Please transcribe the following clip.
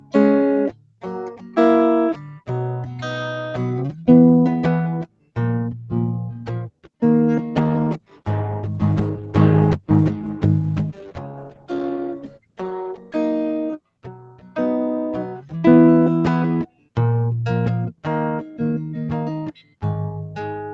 (no speech)